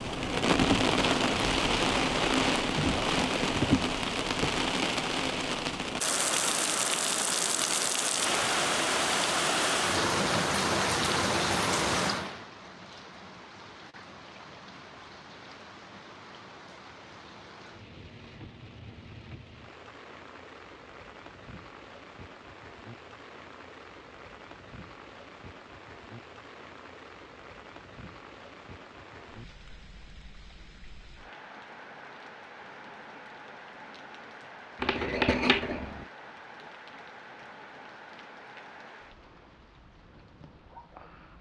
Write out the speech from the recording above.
(no speech)